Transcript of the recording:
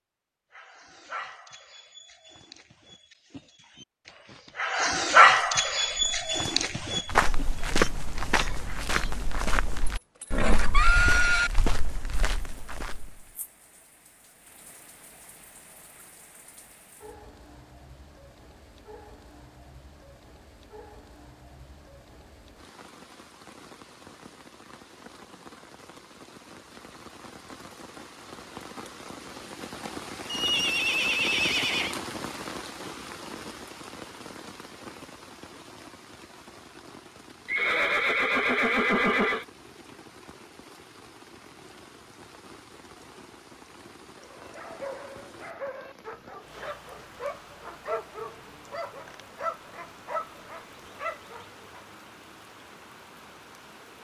(no speech)